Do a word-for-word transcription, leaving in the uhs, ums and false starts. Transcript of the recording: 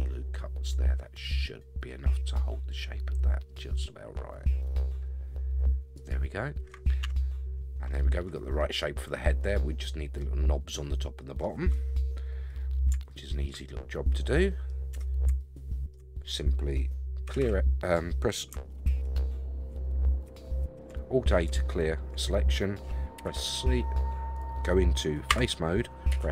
glue cups there. That should be enough to hold the shape of that just about right. There we go. And there we go, we've got the right shape for the head there. We just need the little knobs on the top and the bottom, which is an easy little job to do. Simply clear it, um, press Alt A to clear selection, press C, go into face mode, press